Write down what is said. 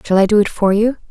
Shall I do it for you?